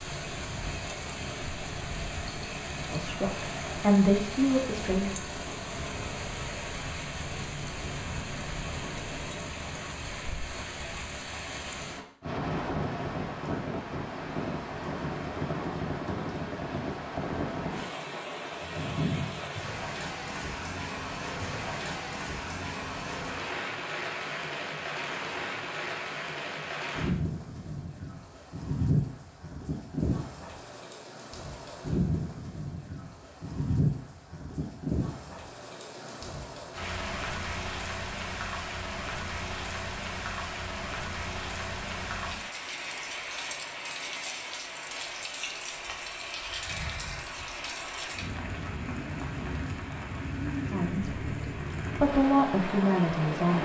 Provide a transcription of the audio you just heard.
And this view of the street. But the lot of humanity is on